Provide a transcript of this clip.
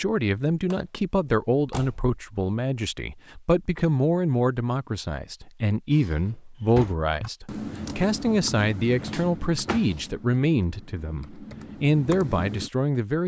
majority of them do not keep up their old unapproachable majesty, but become more and more democratized, and even vulgarized, casting aside the external prestige that remained to them, and thereby destroying the very